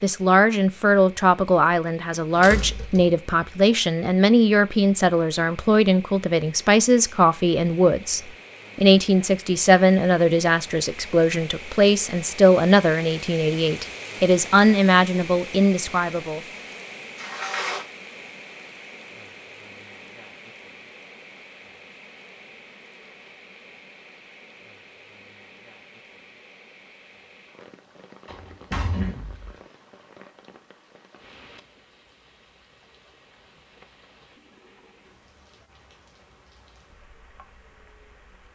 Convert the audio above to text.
This large and fertile tropical island has a large native population, and many European settlers are employed in cultivating spices, coffee, and woods. In 1867, another disastrous explosion took place, and still another in 1888. It is unimaginable, indescribable.